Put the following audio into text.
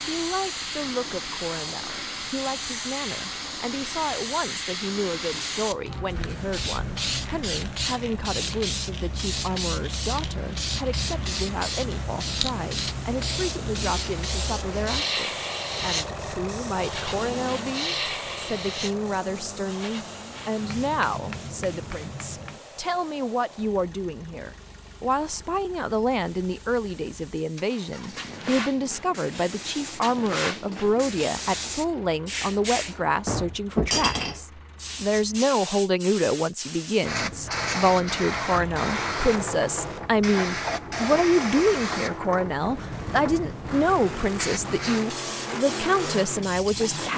He liked the look of Coronel. He liked his manner, and he saw at once that he knew a good story when he heard one. Henry, having caught a glimpse of the chief armorer's daughter, had accepted without any false pride, and had frequently dropped in to supper thereafter. "And who might Coronel be?" said the king rather sternly. "And now," said the prince, "tell me what you are doing here." While spying out the land in the early days of the invasion, he had been discovered by the chief armorer of Barodia at full length on the wet grass searching for tracks. "There's no holding Uda once he begins," volunteered Coronel. "Princess, what are you doing here, Coronel? I didn't know, Princess, that you... The Countess and I were just